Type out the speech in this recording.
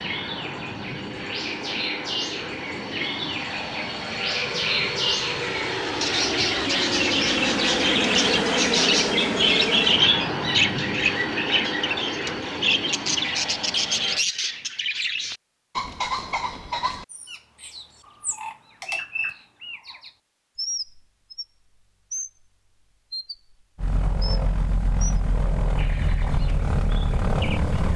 (no speech)